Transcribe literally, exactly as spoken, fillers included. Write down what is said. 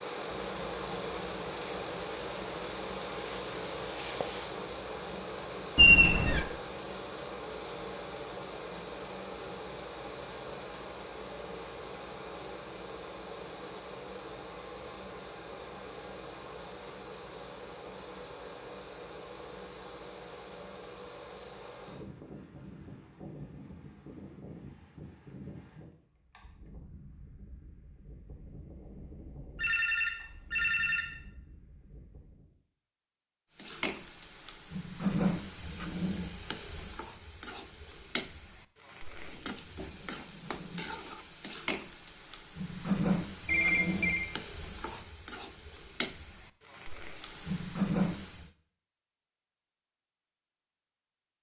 (no speech)